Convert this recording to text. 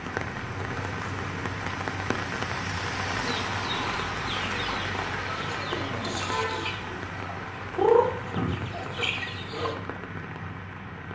(no speech)